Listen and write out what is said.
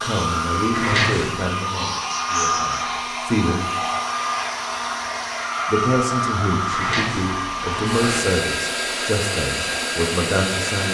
Commonly feeling. The person to whom she could be of the most service just then was Madame Toussaint.